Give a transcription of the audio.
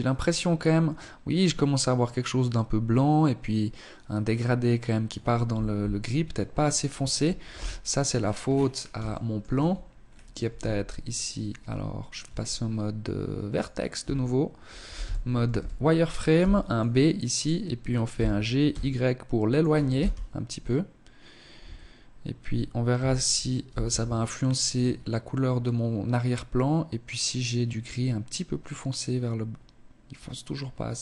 J'ai l'impression quand même, oui, je commence à avoir quelque chose d'un peu blanc et puis un dégradé quand même qui part dans le gris, peut-être pas assez foncé. Ça, c'est la faute à mon plan qui est peut-être ici. Alors, je passe au mode vertex de nouveau, mode wireframe, un B ici, et puis on fait un G, Y pour l'éloigner un petit peu. Et puis on verra si ça va influencer la couleur de mon arrière-plan, et puis si j'ai du gris un petit peu plus foncé vers le bas. Il fonce toujours pas assez.